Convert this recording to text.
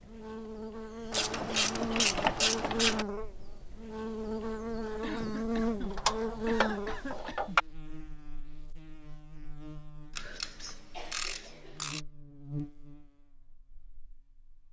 (no speech)